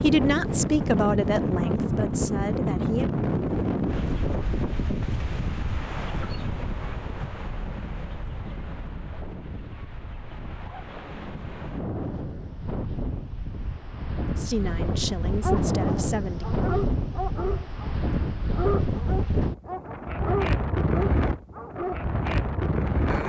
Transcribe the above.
He did not speak about it at length, but said that he had $69 instead of 70.